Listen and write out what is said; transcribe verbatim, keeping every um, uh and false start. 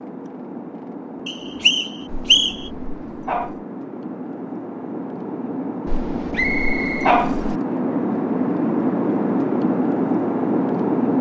(no speech)